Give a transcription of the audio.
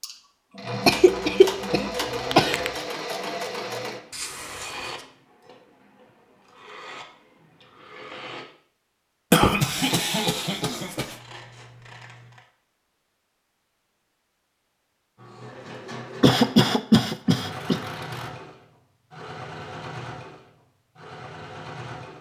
(no speech)